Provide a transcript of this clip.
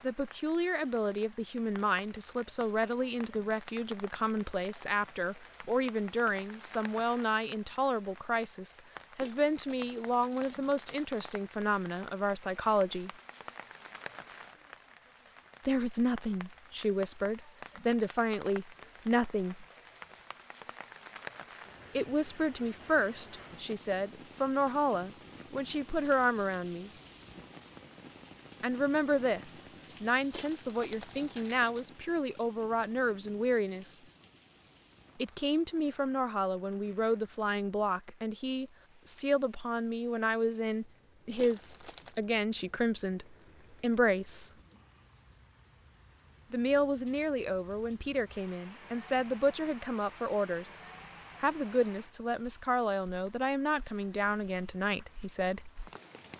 The peculiar ability of the human mind to slip so readily into the refuge of the commonplace after, or even during, some well-nigh intolerable crisis has been to me long one of the most interesting phenomena of our psychology. "There was nothing," she whispered, then defiantly, "nothing." "It whispered to me first," she said, "from Norhala, when she put her arm around me. And remember this, 9/10 of what you're thinking now is purely overwrought nerves and weariness. It came to me from Norhala when we rode the flying block, and he sealed upon me when I was in his," again she crimsoned, "embrace." The meal was nearly over when Peter came in, and said the butcher had come up for orders. "Have the goodness to let Miss Carlyle know that I am not coming down again tonight," he said.